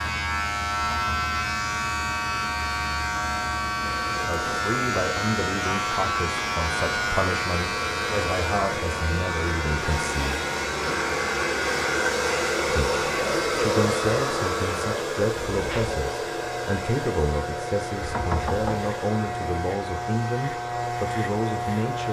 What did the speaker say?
But free by unbelieving conscious from such punishment as my heart has never even conceived. Who themselves have been such dreadful oppressors, and capable of excesses contrary not only to the laws of England, but to those of nature